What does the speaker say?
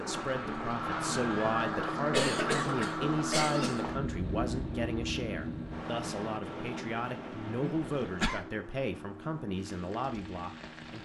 spread the profits so wide that hardly a company of any size in the country wasn't getting a share. Thus, a lot of patriotic, noble voters got their pay from companies in the lobby block